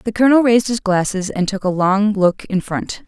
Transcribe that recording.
The colonel raised his glasses and took a long look in front.